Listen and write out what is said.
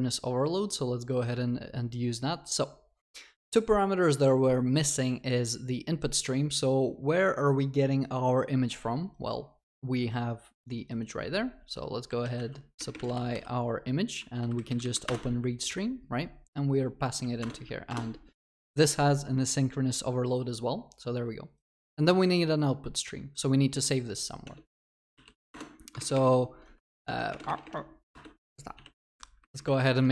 overload. So let's go ahead and use that. So 2 parameters that we're missing is the input stream. So where are we getting our image from? Well, we have the image right there. So let's go ahead, supply our image, and we can just open read stream, right? And we are passing it into here. And this has an asynchronous overload as well. So there we go. And then we need an output stream. So we need to save this somewhere. So let's go ahead and